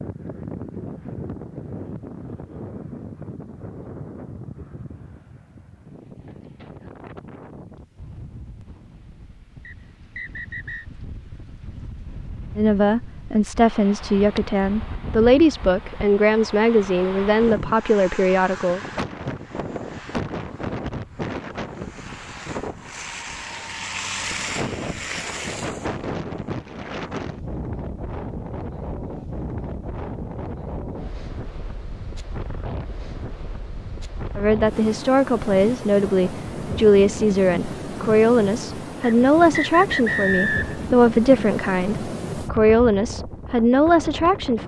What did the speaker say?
Nineveh and Stephens to Yucatan. The Ladies' Book and Graham's Magazine were then the popular periodical. That the historical plays, notably Julius Caesar and Coriolanus, had no less attraction for me, though of a different kind. Coriolanus had no less attraction for